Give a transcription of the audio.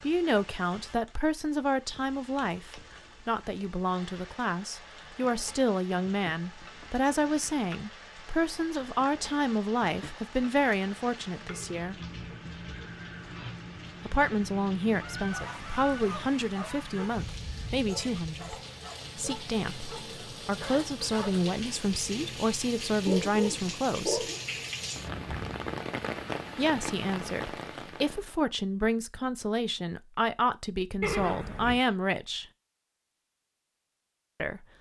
Do you know, Count, that persons of our time of life, not that you belong to the class, you are still a young man, but as I was saying, persons of our time of life have been very unfortunate this year. Apartments along here expensive, probably $150 a month, maybe $200. Seat damp. Are clothes absorbing wetness from seat, or seat absorbing dryness from clothes? Yes, he answered. If a fortune brings consolation, I ought to be consoled. I am rich.